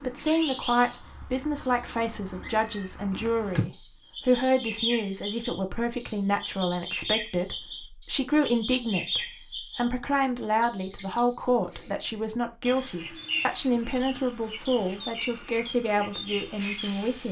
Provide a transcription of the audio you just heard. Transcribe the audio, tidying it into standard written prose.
But seeing the quiet, business-like faces of judges and jury, who heard this news as if it were perfectly natural and expected, she grew indignant and proclaimed loudly to the whole court that she was not guilty. Such an impenetrable fool that she'll scarcely be able to do anything with him.